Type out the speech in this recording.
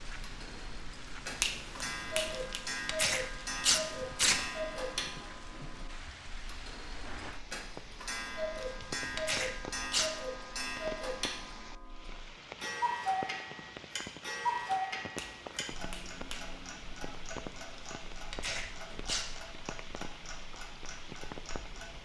(no speech)